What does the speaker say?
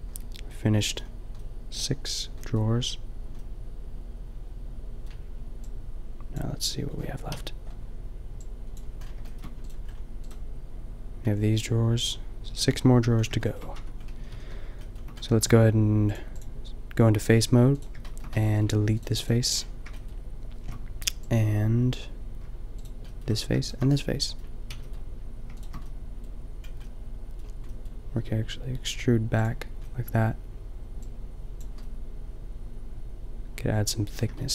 Finished 6 drawers. Now let's see what we have left. We have these drawers. 6 more drawers to go. So let's go ahead and go into face mode and delete this face and this face and this face. We can actually extrude back like that. Could add some thickness